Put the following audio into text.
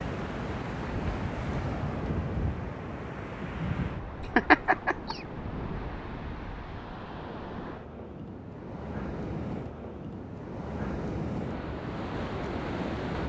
(no speech)